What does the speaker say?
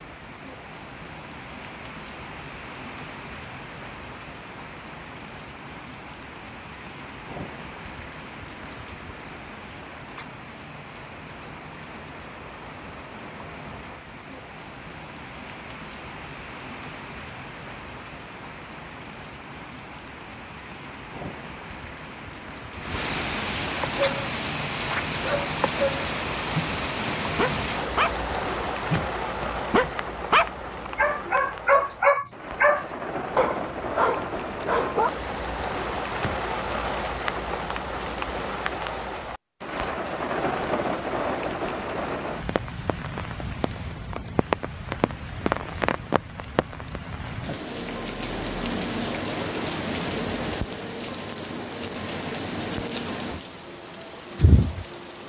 (no speech)